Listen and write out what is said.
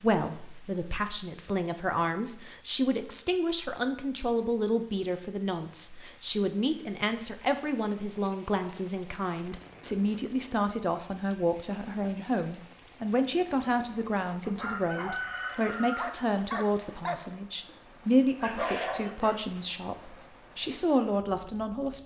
Well," with a passionate fling of her arms, "she would extinguish her uncontrollable little beater for the nonce. She would meet and answer every one of his long glances in kind." Immediately started off on her walk to her own home, and when she had got out of the grounds into the road, where it makes a turn towards the parsonage, nearly opposite to Podgens' shop, she saw Lord Lufton on horseback.